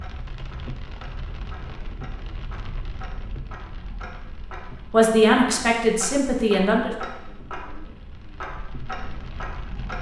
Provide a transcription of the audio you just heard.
Was the unexpected sympathy and